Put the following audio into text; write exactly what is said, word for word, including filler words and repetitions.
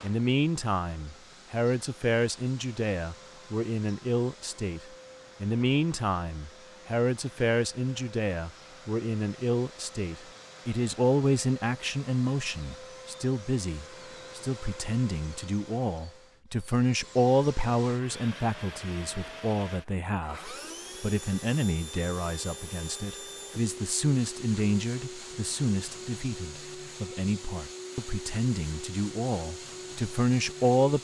In the meantime, Herod's affairs in Judea were in an ill state. In the meantime, Herod's affairs in Judea were in an ill state. It is always in action and motion, still busy, still pretending to do all, to furnish all the powers and faculties with all that they have. But if an enemy dare rise up against it, it is the soonest endangered, the soonest defeated of any part. Pretending to do all, to furnish all the